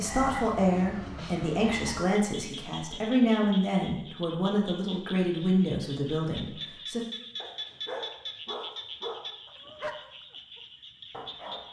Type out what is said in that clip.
His thoughtful air and the anxious glances he cast every now and then toward one of the little grated windows of the building.